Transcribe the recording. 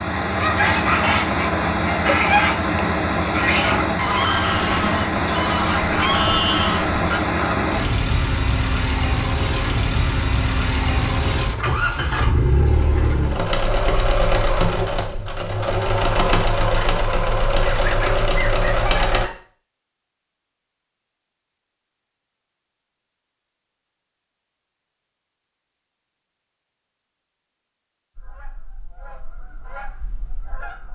(no speech)